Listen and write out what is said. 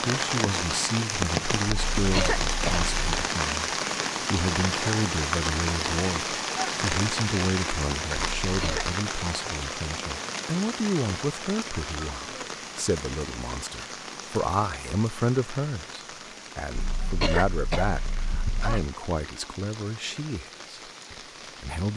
Here she was received by the prettiest girl possible to find, who had been carried there by the way of war, who hastened away to her and showed her every possible adventure. "And what do you want with her, pretty one?" said the little monster, "for I am a friend of hers, and for the matter of that, I am quite as clever as she is," and held